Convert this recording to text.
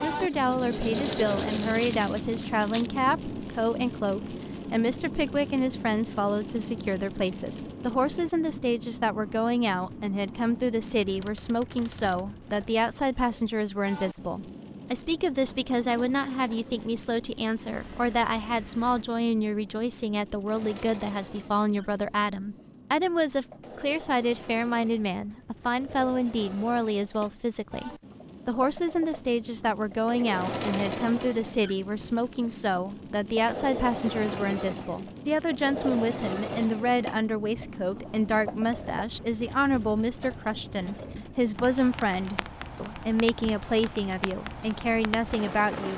Mr. Dowler paid his bill and hurried out with his traveling cap, coat, and cloak, and Mr. Pickwick and his friends followed to secure their places. The horses in the stages that were going out and had come through the city were smoking so that the outside passengers were invisible. I speak of this because I would not have you think me slow to answer, or that I had small joy in your rejoicing at the worldly good that has befallen your brother Adam. Adam was a clear-sighted, fair-minded man, a fine fellow indeed, morally as well as physically. The horses in the stages that were going out and had come through the city were smoking so that the outside passengers were invisible. The other gentleman with him, in the red under waistcoat and dark mustache, is the Honourable Mr. Crushton, his bosom friend, and making a plaything of you, and caring nothing about you